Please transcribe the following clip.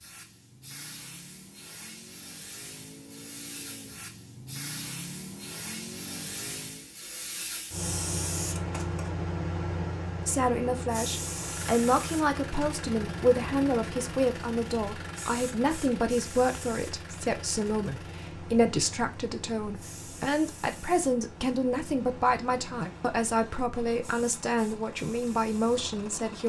Shadow in the flesh, and knocking like a postman with the handle of his whip on the door. "I have nothing but his word for it," said Sir Norman, in a distracted tone, "and at present can do nothing but bide my time." "As I properly understand what you mean by emotion," said Hugh